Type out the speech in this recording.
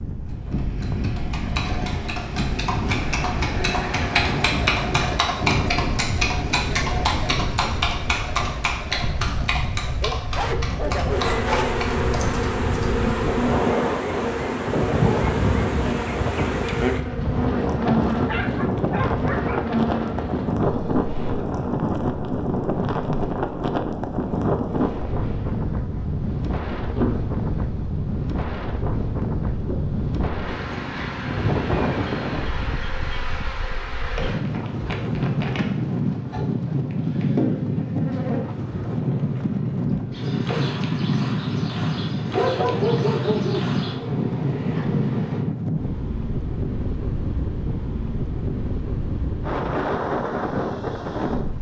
(no speech)